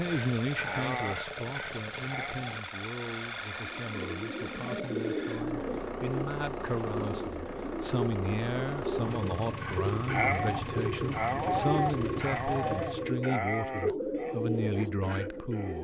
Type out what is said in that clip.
Ignition came to a spot where independent worlds of ephemerals were passing their time in mad carousal, some in the air, some on the hot ground and vegetation, some in the tepid and stringy water of a nearly dried pool.